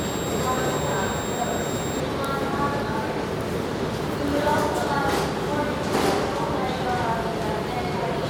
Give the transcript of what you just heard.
(no speech)